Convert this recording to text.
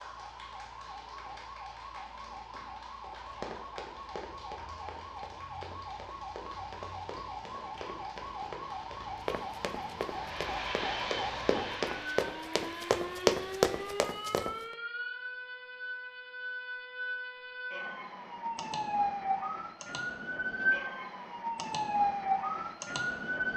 (no speech)